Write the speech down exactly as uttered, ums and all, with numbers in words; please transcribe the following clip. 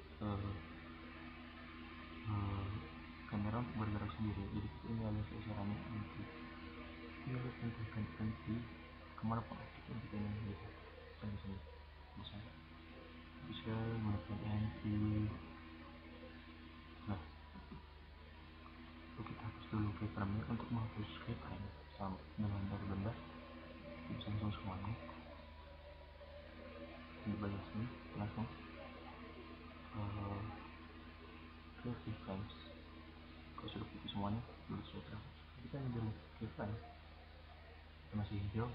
uh, uh, kamera bergerak sendiri, jadi ini ada suaranya nanti ini harus tentukan nanti kemana pun kita ini gitu sampai sini bisa bisa melakukan anti. Nah itu kita hapus dulu keyframe. Untuk menghapus keyframe sampai dengan dari benda bisa langsung semuanya di bagian sini langsung uh, ke keyframes. Kalau sudah putih semuanya, sudah sudah kita ambil keyframe masih hijau.